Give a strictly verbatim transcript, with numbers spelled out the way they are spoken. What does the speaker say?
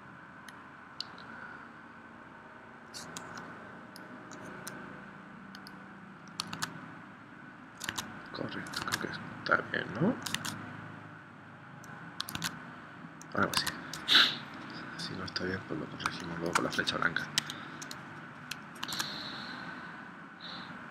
Correcto, creo que está bien, ¿no? Ahora sí. Si no está bien, pues lo corregimos luego con la flecha blanca.